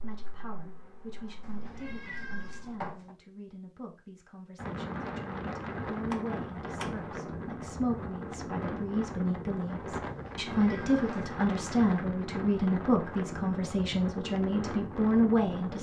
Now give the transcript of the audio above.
magic power, which we should find it difficult to understand only to read in a book. These conversations which are made blown away and dispersed, like smoke wreaths by the breeze beneath the leaves. We should find it difficult to understand only to read in a book. These conversations which are made to be borne away and dispersed.